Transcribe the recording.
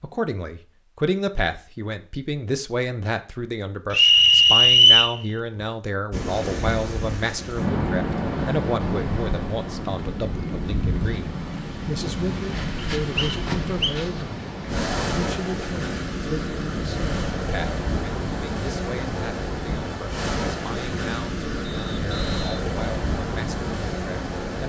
Accordingly, quitting the path, he went peeping this way and that through the underbrush, spying now here and now there, with all the wiles of a master of woodcraft, and of one who had more than once donned a doublet of Lincoln green. Mrs. Wither, before the visit of her maid, when she would come, take me to see her. The path he went peeping this way and that through the underbrush, spying now here and there, with all the wiles of a master of woodcraft, and